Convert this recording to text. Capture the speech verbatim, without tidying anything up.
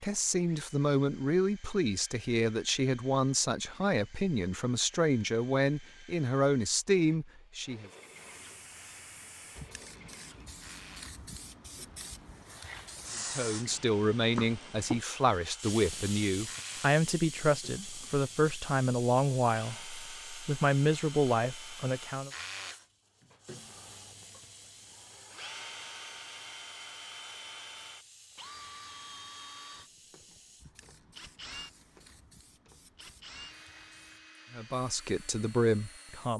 Tess seemed for the moment really pleased to hear that she had won such high opinion from a stranger when, in her own esteem, she had... tone still remaining as he flourished the whip anew. I am to be trusted, for the first time in a long while, with my miserable life on account of... her basket to the brim. Come.